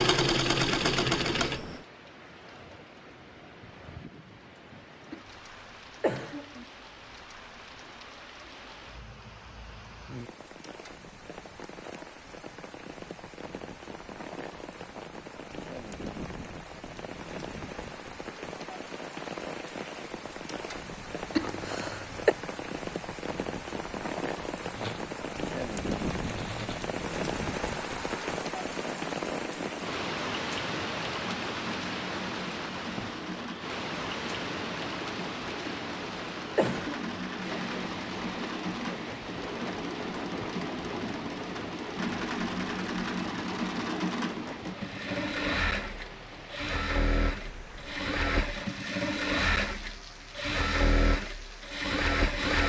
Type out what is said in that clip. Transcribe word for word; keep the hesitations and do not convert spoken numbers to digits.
(no speech)